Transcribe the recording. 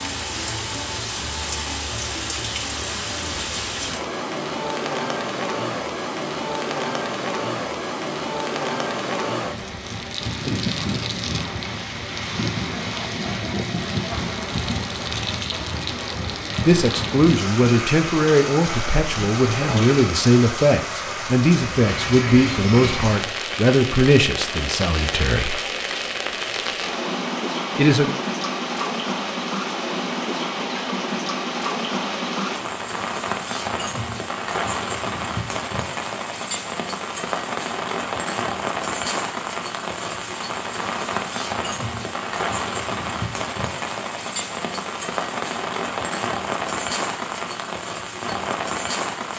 This exclusion, whether temporary or perpetual, would have nearly the same effects, and these effects would be, for the most part, rather pernicious than salutary. It is a